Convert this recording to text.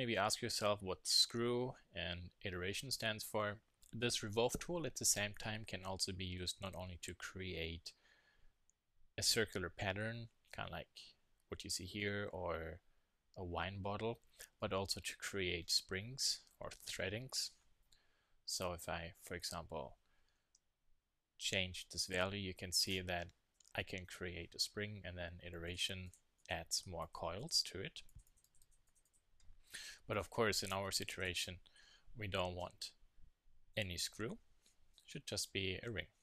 Maybe ask yourself what screw and iteration stands for. This revolve tool at the same time can also be used not only to create a circular pattern, kind of like what you see here, or a wine bottle, but also to create springs or threadings. So if I, for example, change this value, you can see that I can create a spring, and then iteration adds more coils to it. But of course, in our situation, we don't want any screw. It should just be a ring.